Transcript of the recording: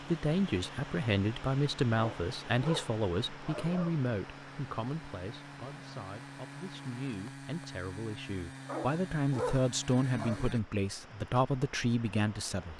The dangers apprehended by Mr. Malthus and his followers became remote and commonplace by the side of this new and terrible issue. By the time the third stone had been put in place, the top of the tree began to settle.